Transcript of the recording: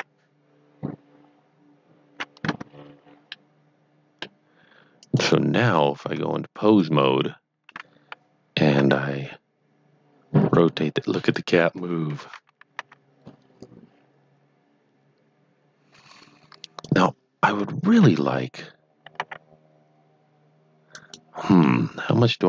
So now if I go into pose mode and I rotate that, look at the cat move. Now I would really like, how much do